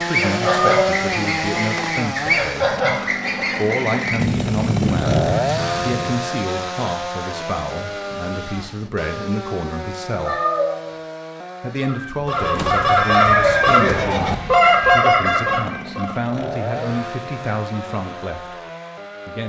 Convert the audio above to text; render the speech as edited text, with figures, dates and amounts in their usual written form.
Isn't expected that he would be at no expense that day, for, like any economical man, he had concealed half of his fowl and a piece of the bread in the corner of his cell. At the end of 12 days after having made a splendid dinner, he reckoned his accounts and found that he had only 50,000 francs left.